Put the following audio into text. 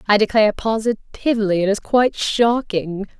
I declare positively it is quite shocking.